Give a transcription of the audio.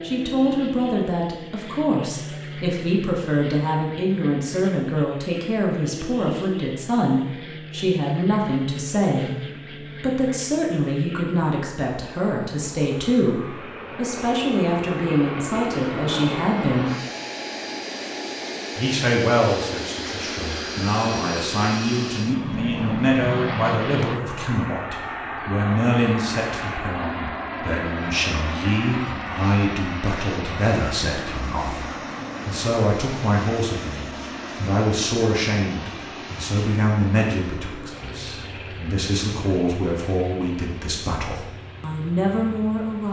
She told her brother that, of course, if he preferred to have an ignorant servant girl take care of his poor afflicted son, she had nothing to say, but that certainly he could not expect her to stay too, especially after being insulted as she had been. "Ye say well," said Sir Tristram. "Now I assign you to meet me in the meadow by the river of Camelot, where Merlin set for Pellam. Then shall ye and I do battle together," said King Arthur. And so I took my horse again, and I was sore ashamed, and so began the meddling betwixt us. And this is the cause wherefore we did this battle. I never more